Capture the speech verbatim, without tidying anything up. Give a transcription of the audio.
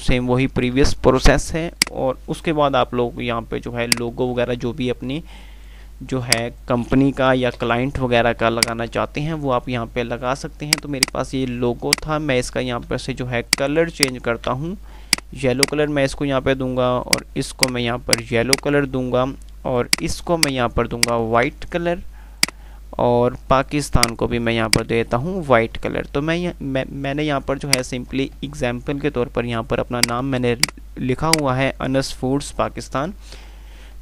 Same वही previous process है। और उसके बाद आप लोग यहाँ पे जो है लोगो वगैरह जो भी अपनी जो है कंपनी का या क्लाइंट वगैरह का लगाना चाहते हैं वो आप यहाँ पे लगा सकते हैं। तो मेरे पास ये लोगो था, मैं इसका यहाँ पे से जो है कलर चेंज करता हूँ, येलो कलर मैं इसको यहाँ पे दूंगा और इसको मैं यहाँ पर येलो कलर दूंगा और इसको मैं यहाँ पर दूंगा वाइट कलर और पाकिस्तान को भी मैं यहाँ पर देता हूँ वाइट कलर। तो मैं, यह, मैं मैंने यहाँ पर जो है सिंपली एग्जाम्पल के तौर पर यहाँ पर अपना नाम मैंने लिखा हुआ है अनस फूड्स पाकिस्तान।